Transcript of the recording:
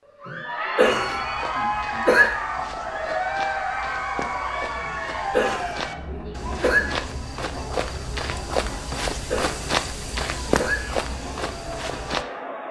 (no speech)